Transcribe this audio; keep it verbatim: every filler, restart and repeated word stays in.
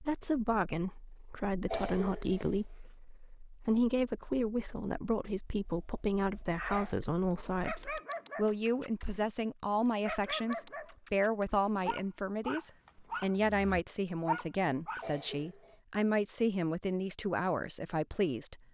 "That's a bargain," cried the Tottenhot eagerly, and he gave a queer whistle that brought his people popping out of their houses on all sides. "Will you, in possessing all my affections, bear with all my infirmities?" "And yet I might see him once again," said she. "I might see him within these two hours, if I pleased.